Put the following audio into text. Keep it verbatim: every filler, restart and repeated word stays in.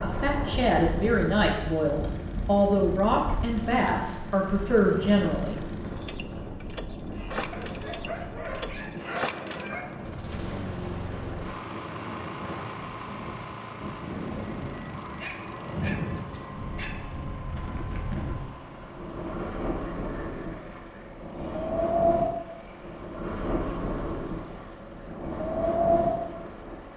A fat shad is very nice boiled, although rock and bass are preferred generally.